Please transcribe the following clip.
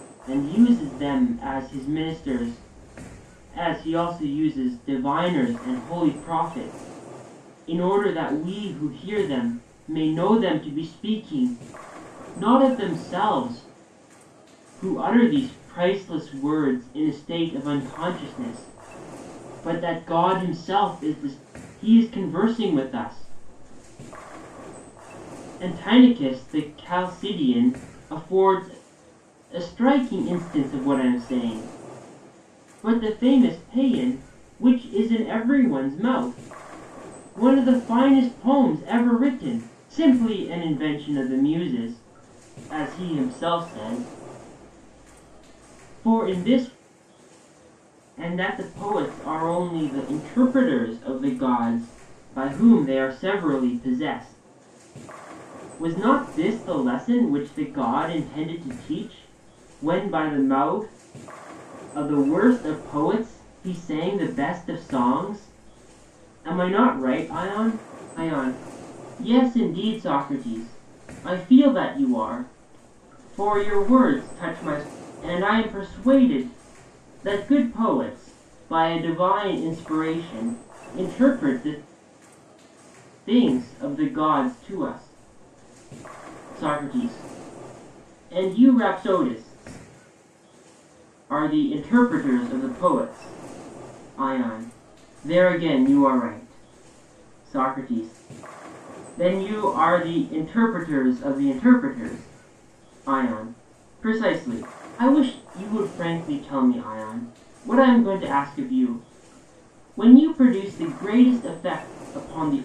and uses them as his ministers, as he also uses diviners and holy prophets, in order that we who hear them may know them to be speaking, not of themselves, who utter these priceless words in a state of unconsciousness, but that God himself he is conversing with us. Antiochus the Chalcidian affords a striking instance of what I am saying. But the famous paean, which is in everyone's mouth, one of the finest poems ever written, simply an invention of the Muses, as he himself says. For in this, and that the poets are only the interpreters of the gods by whom they are severally possessed. Was not this the lesson which the god intended to teach, when by the mouth of the worst of poets he sang the best of songs? Am I not right, Ion? Ion: Yes, indeed, Socrates. I feel that you are. For your words touch my soul, and I am persuaded that good poets, by a divine inspiration, interpret the things of the gods to us. Socrates: And you rhapsodists are the interpreters of the poets. Ion: There again you are right. Socrates: Then you are the interpreters of the interpreters. Ion: Precisely. I wish you would frankly tell me, Ion, what I am going to ask of you. When you produce the greatest effect upon the